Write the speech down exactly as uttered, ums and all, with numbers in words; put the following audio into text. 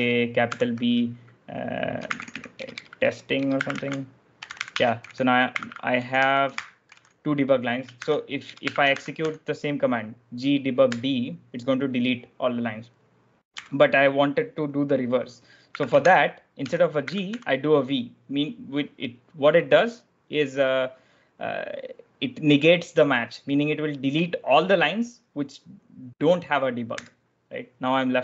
A, capital B, uh, testing or something. Yeah, so now I have two debug lines. So if, if I execute the same command, G debug D, it's going to delete all the lines. But I wanted to do the reverse. So for that, instead of a G, I do a V. Mean with it, what it does is uh, uh, it negates the match, meaning it will delete all the lines which don't have a debug. Right now I'm left